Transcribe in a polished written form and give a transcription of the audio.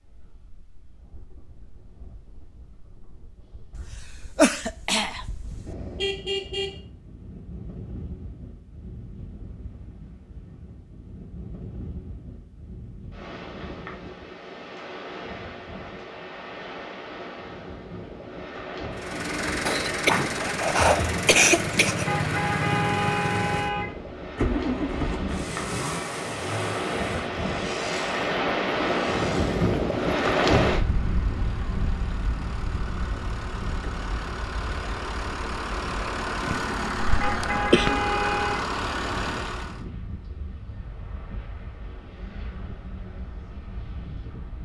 (no speech)